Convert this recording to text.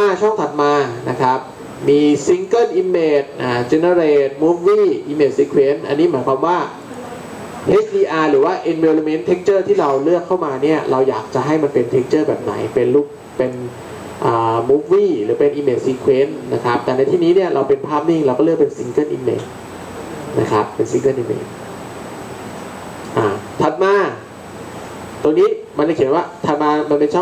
ช่องถัดมานะครับมี Single Image Generate Movie Image Sequence อันนี้หมายความว่า HDR หรือว่า Environment Texture ที่เราเลือกเข้ามาเนี่ยเราอยากจะให้มันเป็น Texture แบบไหนเป็นรูปเป็นMovie หรือเป็น Image Sequence นะครับแต่ในที่นี้เนี่ยเราเป็นภาพนิ่งเราก็เลือกเป็น Single Image นะครับเป็น Single Image ถัดมาตรงนี้มันจะเขียนว่าถัดมามันเป็นช่อง